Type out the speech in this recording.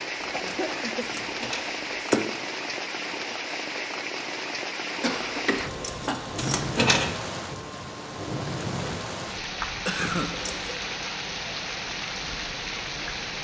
(no speech)